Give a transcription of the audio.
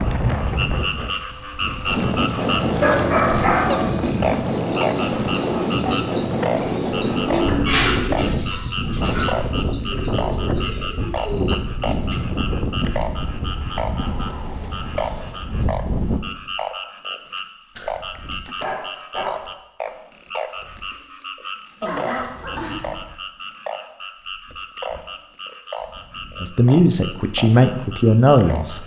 Of the music which you make with your knowings.